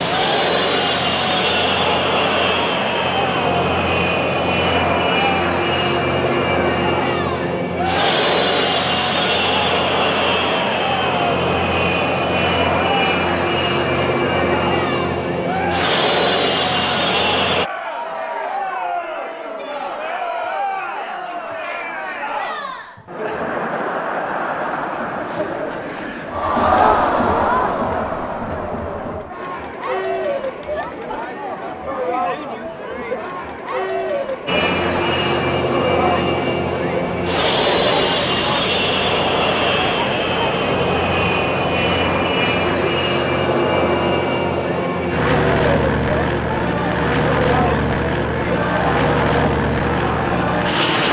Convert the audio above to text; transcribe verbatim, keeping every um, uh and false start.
(no speech)